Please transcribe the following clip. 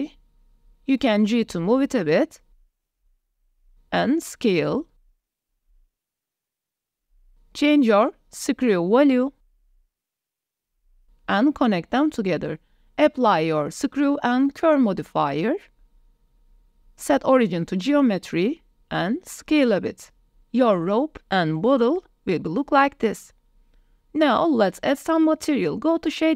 you can G to move it a bit, and scale. Change your screw value and connect them together. Apply your screw and curve modifier. Set origin to geometry and scale a bit. Your rope and bottle will look like this. Now let's add some material. Go to shade